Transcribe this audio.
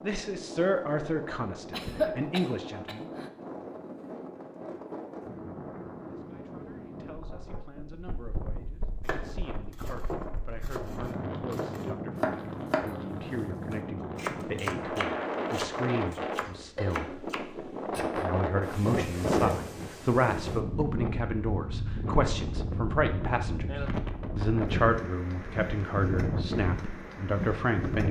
This is Sir Arthur Coniston, an English gentleman. He tells us he plans a number of voyages. I can't see any cargo, but I heard the murmur close to Dr. Frank, the interior connecting the A-12. The screams were still. I only heard a commotion inside, the rasp of opening cabin doors, questions from frightened passengers. I was in the chart room with Captain Carter, Snap, and Dr. Frank bending